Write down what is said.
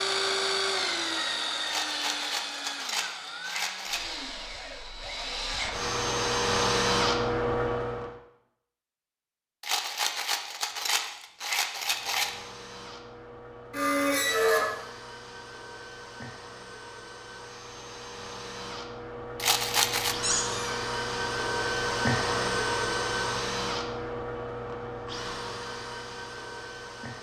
(no speech)